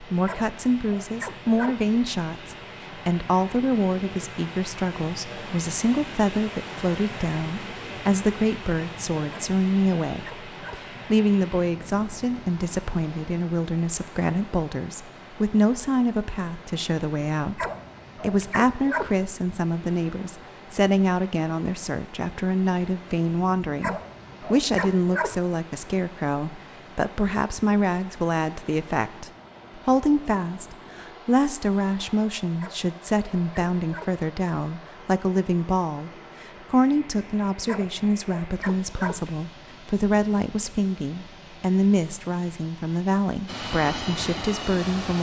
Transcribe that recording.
more cuts and bruises, more vain shots, and all the reward of his eager struggles was a single feather that floated down as the great bird soared serenely away, leaving the boy exhausted and disappointed in a wilderness of granite boulders, with no sign of a path to show the way out. It was Abner, Chris, and some of the neighbors, setting out again on their search after a night of vain wandering. "Wish I didn't look so like a scarecrow, but perhaps my rags will add to the effect." Holding fast, lest a rash motion should set him bounding further down, like a living ball, Corny took an observation as rapidly as possible, for the red light was fading, and the mist rising from the valley. Brad can shift his burden from